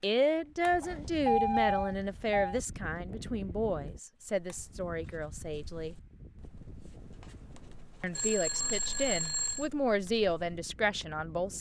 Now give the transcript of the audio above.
"It doesn't do to meddle in an affair of this kind between boys," said the Story Girl sagely. And Felix pitched in, with more zeal than discretion on both